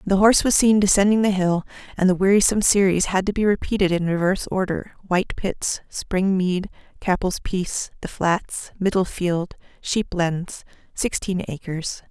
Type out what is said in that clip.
The horse was seen descending the hill, and the wearisome series had to be repeated in reverse order: White Pits, Spring Mead, Capel's Piece, The Flats, Middlefield, Sheeplands, 16 acres.